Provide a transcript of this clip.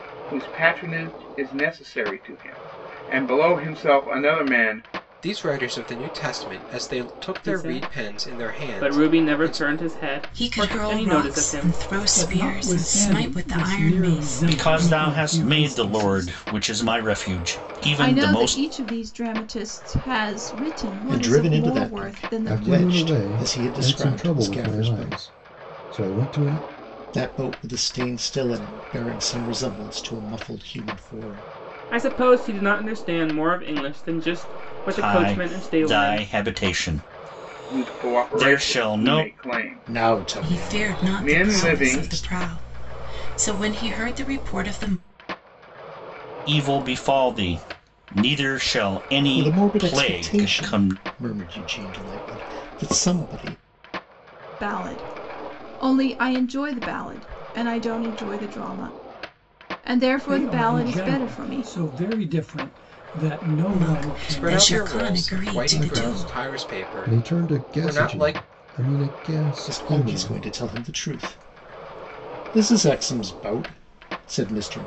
whose patronage is necessary to him, and below himself another man. These writers of the New Testament, as they took their reed pens in their hands... But Ruby never turned his head. He could hurl rocks and throw spears and smite with the iron mace. Because thou hast made the Lord, which is my refuge, even the most... I know that each of these dramatists has written what is of more worth than the wedged, as he had described with Gaffer's boat. So I went to it. That boat with the stain still in it, bearing some resemblance to a muffled human form. I suppose he did not understand more of English than just what the coachman and stableman... thy habitation. There shall no... Now tell me. He feared not the presence of the prow. So when he heard the report of them... Evil befall thee, neither shall any plague come... murmured Eugene to Lightwood, that somebody... Ballad. Only I enjoy the ballad, and I don't enjoy the drama. And therefore the ballad is better for me. So very different that no one can... And Shere Khan agreed to the duel. Papyrus paper. And he turned to Gassagy. I guess he's going to tell him the truth. This is Exum's boat, said Mr.